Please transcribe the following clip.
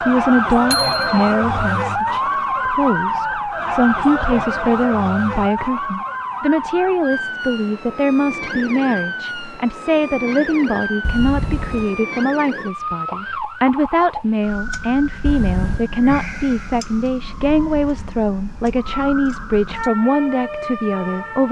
He was in a dark, narrow passage, closed, some few paces further on, by a curtain. The materialists believe that there must be marriage, and say that a living body cannot be created from a lifeless body. And without male and female, there cannot be fecundation. Gangway was thrown, like a Chinese bridge, from one deck to the other, over